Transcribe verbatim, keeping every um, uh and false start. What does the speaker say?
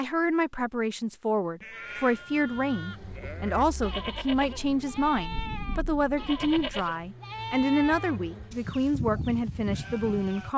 I hurried my preparations forward, for I feared rain, and also that the king might change his mind. But the weather continued dry, and in another week the queen's workmen had finished the ballooning car.